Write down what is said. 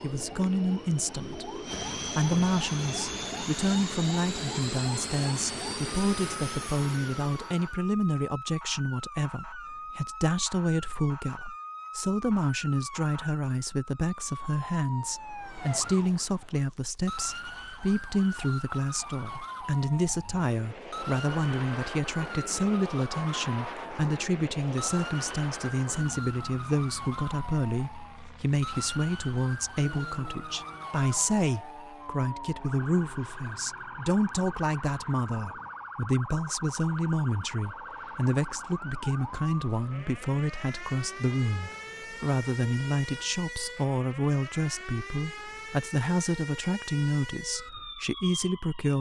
He was gone in an instant, and the Martians, returning from light-hitting downstairs, reported that the pony, without any preliminary objection whatever, had dashed away at full gallop. So the Marchioness dried her eyes with the backs of her hands, and stealing softly up the steps, peeped in through the glass door. And in this attire, rather wondering that he attracted so little attention, and attributing the circumstance to the insensibility of those who got up early, he made his way towards Abel Cottage. "I say," cried Kit with a rueful face, "don't talk like that, mother!" But the impulse was only momentary, and the vexed look became a kind one before it had crossed the room. Rather than in lighted shops or of well-dressed people, at the hazard of attracting notice, she easily procured